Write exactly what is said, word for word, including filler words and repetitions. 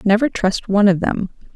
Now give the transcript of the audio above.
Never trust one of them.